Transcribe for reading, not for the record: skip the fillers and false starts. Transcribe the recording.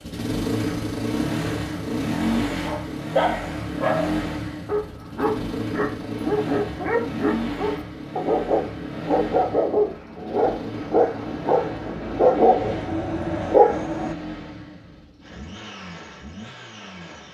(no speech)